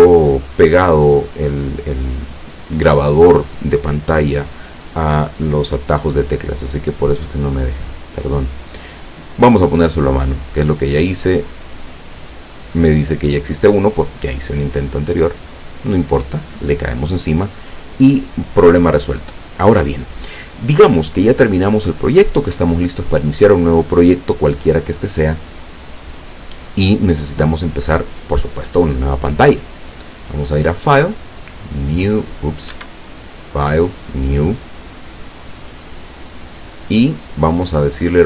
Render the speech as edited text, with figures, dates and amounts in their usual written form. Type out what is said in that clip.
pegado el grabador de pantalla a los atajos de teclas, así que por eso es que no me deja, perdón. Vamos a ponérselo a mano, que es lo que ya hice. Me dice que ya existe uno porque ya hice un intento anterior, no importa, le caemos encima y problema resuelto. Ahora bien, digamos que ya terminamos el proyecto, que estamos listos para iniciar un nuevo proyecto, cualquiera que este sea, y necesitamos empezar, por supuesto, una nueva pantalla. Vamos a ir a File, New, File, New, y vamos a decirle